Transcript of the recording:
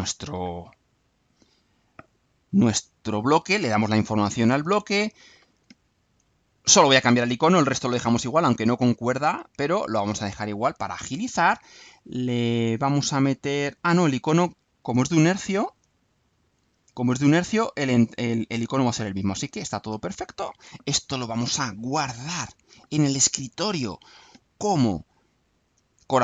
nuestro bloque, le damos la información al bloque. Solo voy a cambiar el icono, el resto lo dejamos igual, aunque no concuerda, pero lo vamos a dejar igual para agilizar. Le vamos a meter... el icono, como es de un hercio, el icono va a ser el mismo, así que está todo perfecto. Esto lo vamos a guardar en el escritorio como